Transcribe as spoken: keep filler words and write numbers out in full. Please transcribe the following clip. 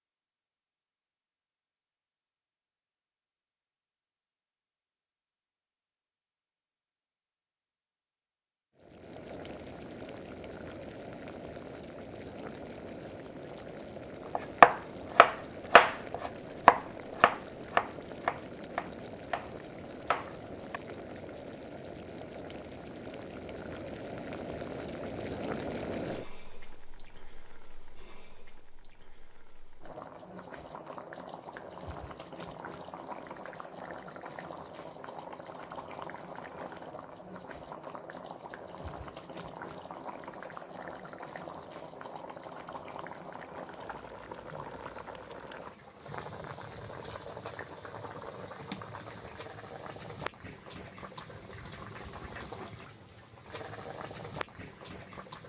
(no speech)